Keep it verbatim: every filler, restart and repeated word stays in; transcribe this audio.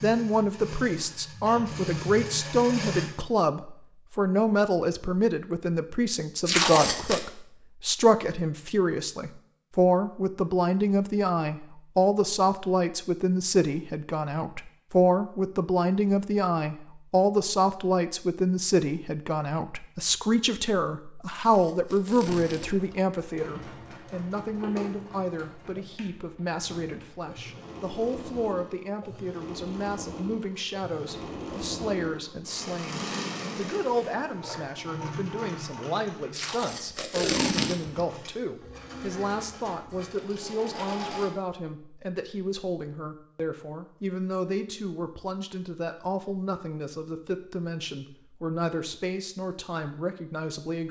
Then one of the priests, armed with a great stone-headed club, for no metal is permitted within the precincts of the god Crook, struck at him furiously. For, with the blinding of the eye, all the soft lights within the city had gone out. For, with the blinding of the eye, all the soft lights within the city had gone out. A screech of terror, a howl that reverberated through the amphitheater, and nothing remained of either but a heap of macerated flesh. The whole floor of the amphitheater was a mass of moving shadows, of slayers and slain. The good old Atom Smasher has been doing some lively stunts, or we would have been engulfed too. His last thought was that Lucille's arms were about him, and that he was holding her. Therefore, even though they two were plunged into that awful nothingness of the fifth dimension, where neither space nor time recognizably